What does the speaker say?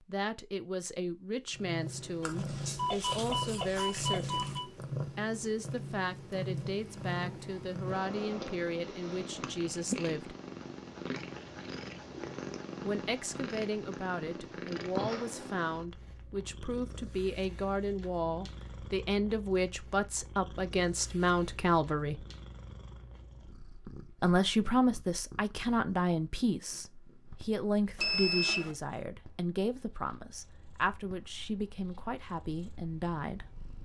That it was a rich man's tomb is also very certain, as is the fact that it dates back to the Herodian period in which Jesus lived. When excavating about it, a wall was found which proved to be a garden wall, the end of which butts up against Mount Calvary. Unless you promise this, I cannot die in peace. He at length did as she desired, and gave the promise, after which she became quite happy and died.